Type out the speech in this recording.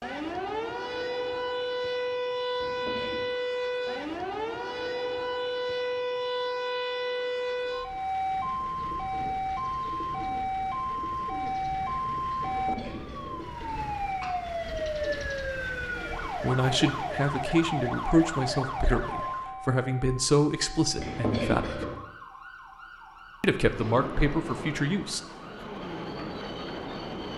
When I should have occasion to reproach myself bitterly for having been so explicit and emphatic. I should have kept the marked paper for future use.